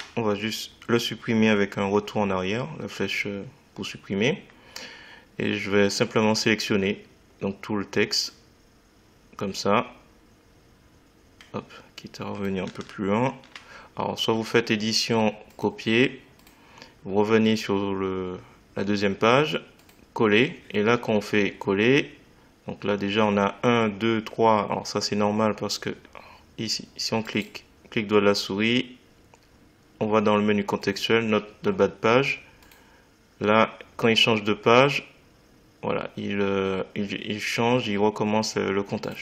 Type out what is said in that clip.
on va juste le supprimer avec un retour en arrière, la flèche pour supprimer. Et je vais simplement sélectionner donc tout le texte comme ça. Hop, quitte à revenir un peu plus loin. Alors soit vous faites édition, copier, vous revenez sur la deuxième page, coller, et là quand on fait coller, donc là déjà on a 1, 2, 3, alors ça c'est normal parce que ici, si on clique doigt de la souris, on va dans le menu contextuel, note de bas de page. Là quand il change de page, voilà, il change, il recommence le comptage.